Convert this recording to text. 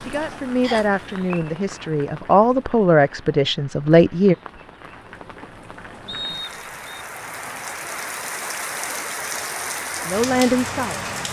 She got from me that afternoon the history of all the polar expeditions of late years. No land in sight.